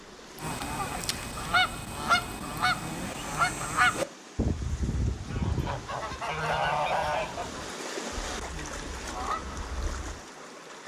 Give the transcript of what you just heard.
(no speech)